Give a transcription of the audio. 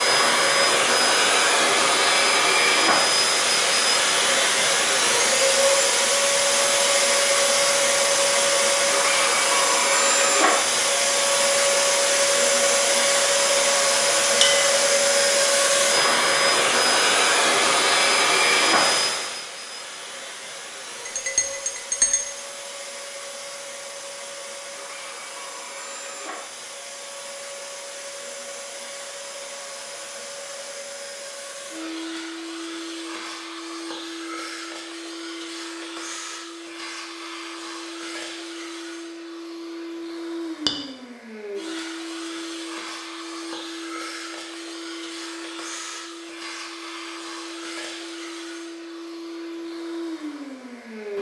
(no speech)